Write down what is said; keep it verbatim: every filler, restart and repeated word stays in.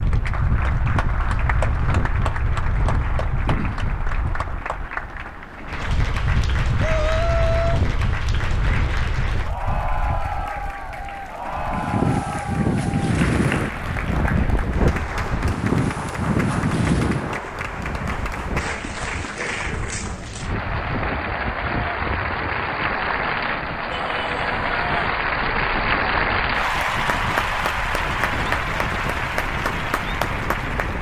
(no speech)